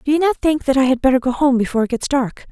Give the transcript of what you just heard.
Do you not think that I had better go home before it gets dark?